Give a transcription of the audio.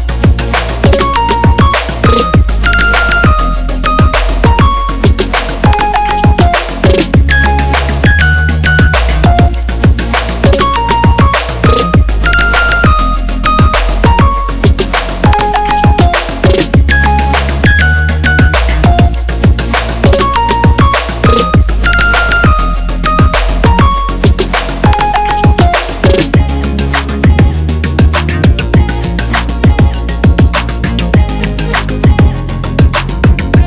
(no speech)